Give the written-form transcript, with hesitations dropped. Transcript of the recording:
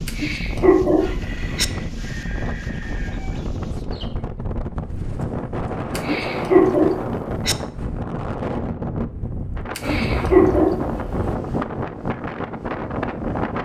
(no speech)